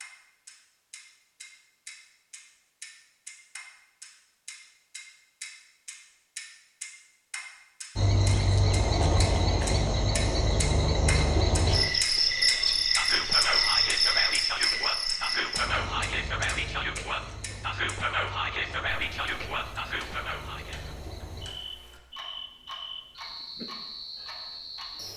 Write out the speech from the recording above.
(no speech)